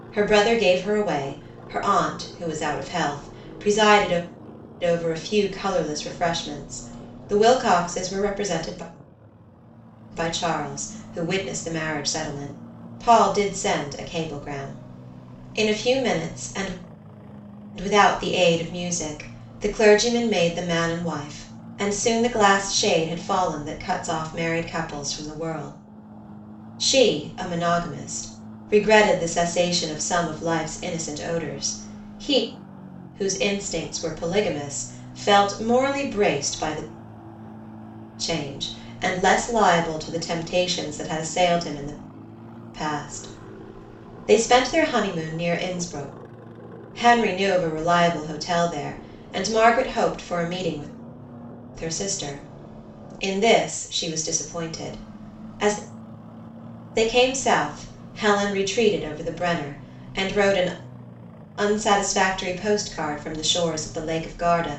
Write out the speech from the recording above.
Her brother gave her away. Her aunt, who was out of health, presided over a few colourless refreshments. The Wilcoxes were represented by Charles, who witnessed the marriage settlement. Paul did send a cablegram. In a few minutes, and without the aid of music, the clergyman made them man and wife, and soon the glass shade had fallen that cuts off married couples from the world. She, a monogamist, regretted the cessation of some of life's innocent odors. He, whose instincts were polygamous, felt morally braced by the change, and less liable to the temptations that had assailed him in the past. They spent their honeymoon near Innsbruck. Henry knew of a reliable hotel there, and Margaret hoped for a meeting with her sister. In this she was disappointed. As they came south, Helen retreated over the Brenner, and wrote an unsatisfactory postcard from the shores of the Lake of Garda